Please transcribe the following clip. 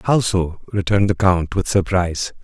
"How so?" returned the Count with surprise.